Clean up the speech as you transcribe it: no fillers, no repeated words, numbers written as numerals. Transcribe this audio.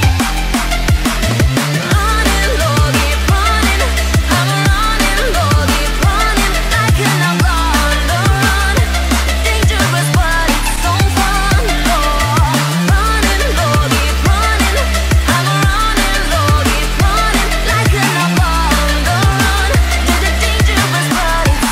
(no speech)